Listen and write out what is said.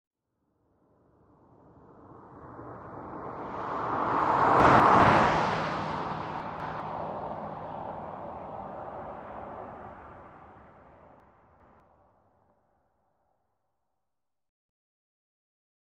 (no speech)